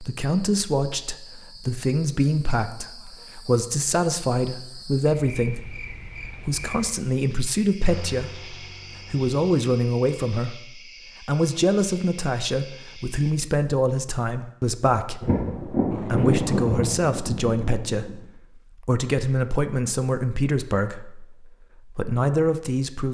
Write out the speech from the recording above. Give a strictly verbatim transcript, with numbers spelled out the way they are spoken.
The Countess watched the things being packed, was dissatisfied with everything, was constantly in pursuit of Petya, who was always running away from her, and was jealous of Natasha, with whom he spent all his time, was back, and wished to go herself to join Petya, or to get him an appointment somewhere in Petersburg. But neither of these proved